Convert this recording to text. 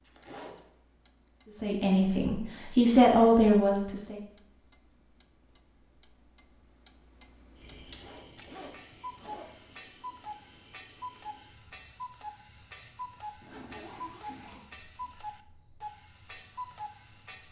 to say anything. He said all there was to say.